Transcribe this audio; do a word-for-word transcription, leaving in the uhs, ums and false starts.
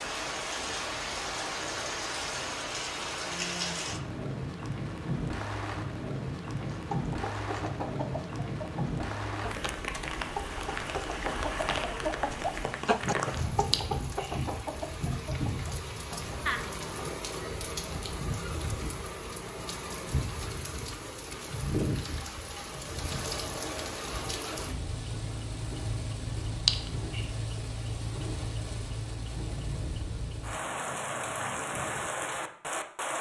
(no speech)